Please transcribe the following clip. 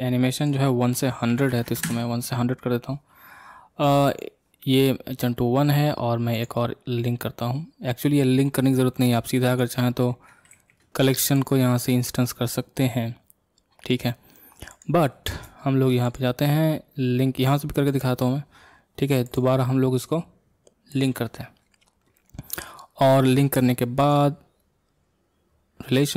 Animation जो है 1 से 100 है, तो इसको मैं 1 से 100 कर देता हूँ। ये चंटू 1 है और मैं एक और लिंक करता हूँ। एक्चुअली ये लिंक करने की ज़रूरत नहीं है, आप सीधा अगर चाहें तो कलेक्शन को यहाँ से इंस्टेंस कर सकते हैं, ठीक है। बट हम लोग यहाँ पे जाते हैं, लिंक यहाँ से भी करके दिखाता हूँ मैं, ठीक है। दोबारा हम लोग इसको लिंक करते हैं और लिंक करने के बाद रिलेशन